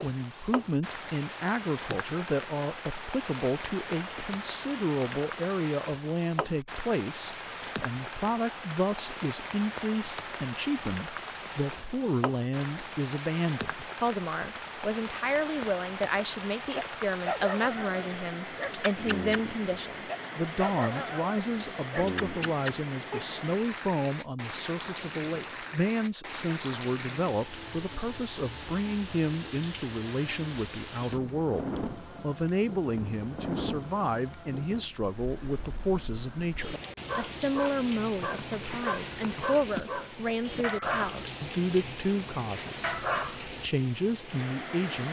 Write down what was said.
when improvements in agriculture that are applicable to a considerable area of land take place, and the product thus is increased and cheapened, the poorer land is abandoned. Valdemar was entirely willing that I should make the experiments of mesmerizing him in his then condition. The dawn rises above the horizon as the snowy foam on the surface of the lake. Man's senses were developed for the purpose of bringing him into relation with the outer world, of enabling him to survive in his struggle with the forces of nature. A similar moan of surprise and horror ran through the crowd. Due to two causes: changes in the agent